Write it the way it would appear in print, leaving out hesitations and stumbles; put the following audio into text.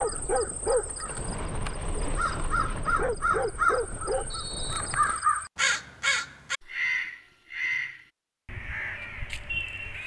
(no speech)